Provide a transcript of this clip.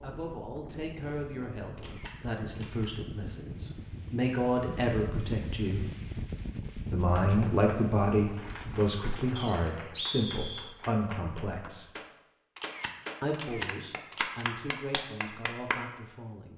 Above all, take care of your health. That is the first of blessings. May God ever protect you. The mind, like the body, grows quickly hard, simple, uncomplex. 5 boulders and 2 great ones got off after falling.